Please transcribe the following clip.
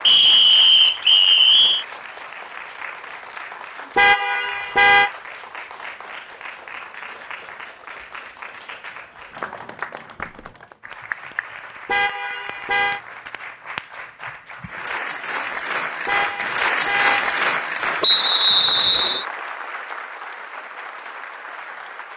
(no speech)